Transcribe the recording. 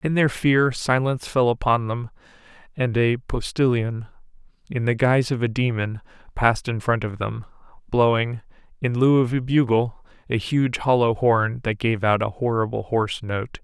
In their fear, silence fell upon them, and a postilion, in the guise of a demon, passed in front of them, blowing, in lieu of a bugle, a huge hollow horn that gave out a horrible hoarse note.